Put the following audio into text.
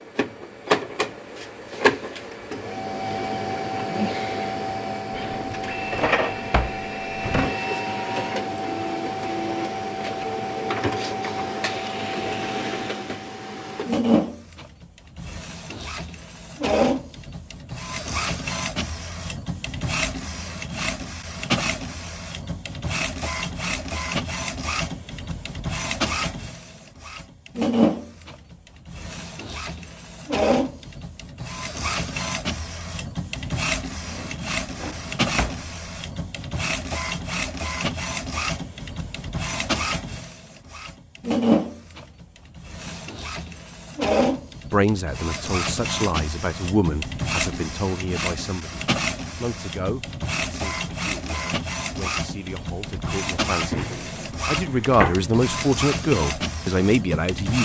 brains out than have told such lies about a woman as have been told here by somebody. Months ago, it seems to be years now, when Cecilia Holt had caught your fancy, I did regard her as the most fortunate girl, as I may be allowed to use